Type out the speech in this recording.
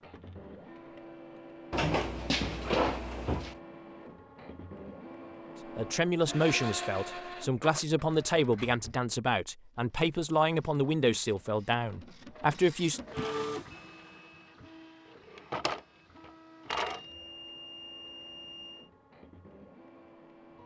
A tremulous motion was felt, some glasses upon the table began to dance about, and papers lying upon the window-sill fell down. After a few...